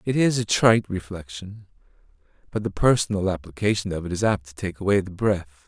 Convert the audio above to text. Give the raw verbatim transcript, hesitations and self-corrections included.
It is a trite reflection, but the personal application of it is apt to take away the breath.